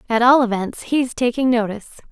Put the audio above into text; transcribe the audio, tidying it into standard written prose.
At all events, he's taking notice.